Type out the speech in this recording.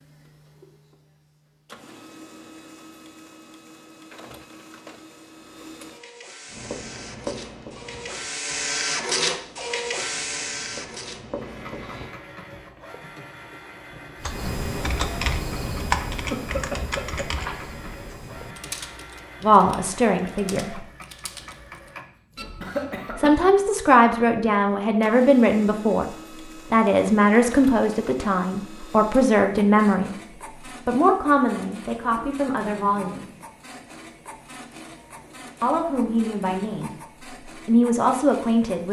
Wow, a stirring figure. Sometimes the scribes wrote down what had never been written before, that is, matters composed at the time, or preserved in memory. But more commonly, they copied from other volumes, all of whom he knew by name, and he was also acquainted with